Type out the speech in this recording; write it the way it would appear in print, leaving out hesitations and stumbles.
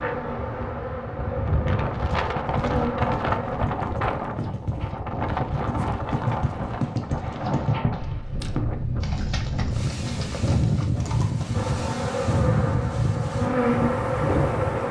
(no speech)